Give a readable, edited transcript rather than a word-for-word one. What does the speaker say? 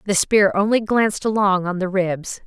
The spear only glanced along on the ribs.